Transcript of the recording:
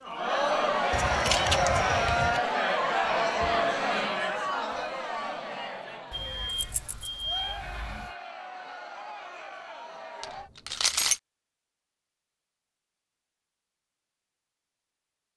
(no speech)